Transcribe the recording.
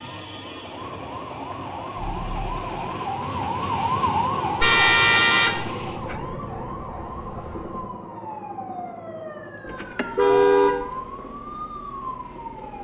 (no speech)